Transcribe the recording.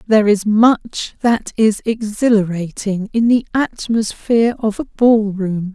There is much that is exhilarating in the atmosphere of a ballroom.